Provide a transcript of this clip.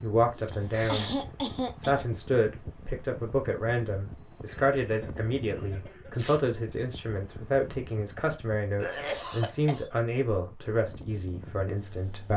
He walked up and down, sat and stood, picked up a book at random, discarded it immediately, consulted his instruments without taking his customary notes, and seemed unable to rest easy for an instant.